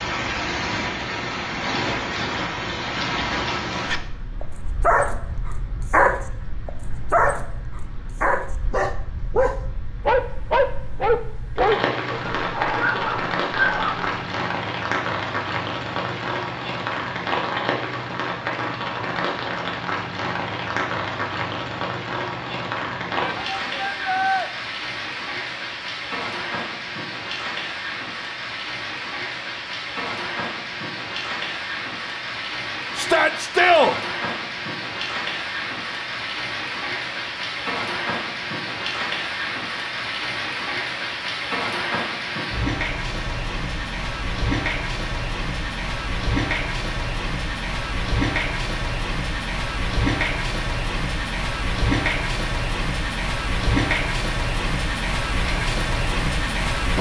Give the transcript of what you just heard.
Stand still!